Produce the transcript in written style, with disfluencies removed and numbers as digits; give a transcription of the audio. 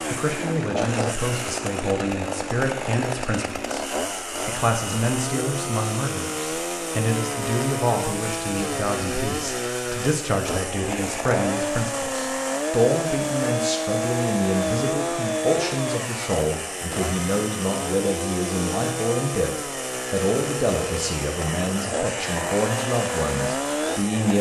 The Christian religion is opposed to slaveholding in its spirit and its principles. It classes men stealers among murderers, and it is the duty of all who wish to meet God in peace to discharge that duty in spreading these principles. Storm-beaten and struggling in the invisible convulsions of the soul, until he knows not whether he is in life or in death, that all the delicacy of a man's affection for his loved ones, being